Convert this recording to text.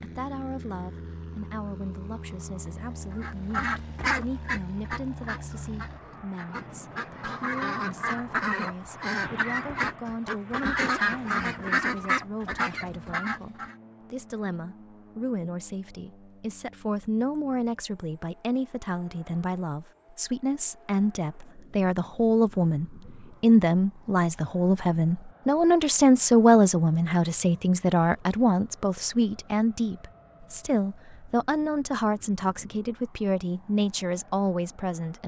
At that hour of love, an hour when voluptuousness is absolutely mute, beneath the omnipotence of ecstasy, Marius, the pure and seraphic Marius, would rather have gone to a woman of his time than have raised Cosette's robe to the height of her ankle. This dilemma, ruin or safety, is set forth no more inexorably by any fatality than by love. Sweetness and depth, they are the whole of woman. In them lies the whole of heaven. No one understands so well as a woman how to say things that are at once both sweet and deep. Still, though unknown to hearts intoxicated with purity, nature is always present